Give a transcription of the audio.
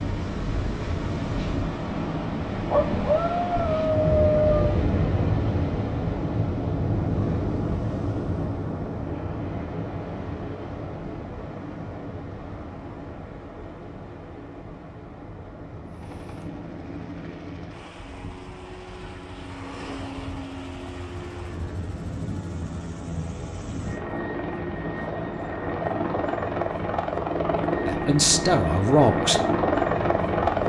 And stow our rocks.